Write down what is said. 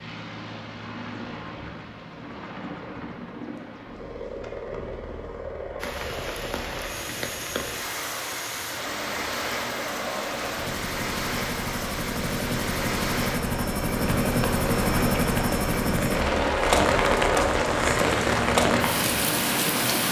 (no speech)